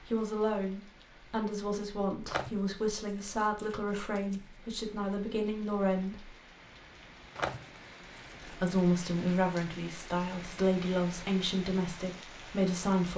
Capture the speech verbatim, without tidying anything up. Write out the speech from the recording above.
He was alone, and as was his wont he was whistling a sad little refrain which had neither beginning nor end. As Ormiston irreverently styled his lady love's ancient domestic, made a sign for